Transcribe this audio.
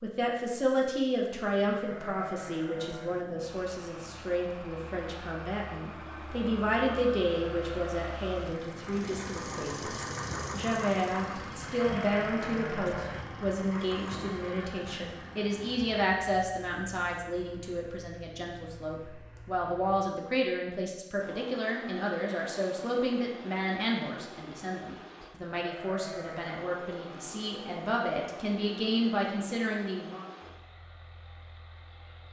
With that facility of triumphant prophecy which is one of the sources of strength in the French combatant, they divided the day which was at hand into 3 distinct phases. Javert, still bound to the post, was engaged in meditation. It is easy of access, the mountainsides leading to it presenting a gentle slope, while the walls of the crater, in places perpendicular, in others are so sloping that man and horse can descend them. The mighty forces that have been at work beneath the sea and above it can be gained by considering the